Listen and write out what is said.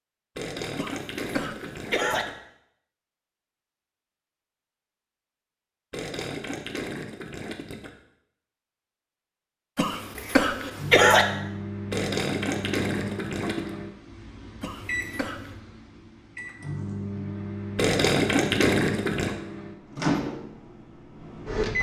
(no speech)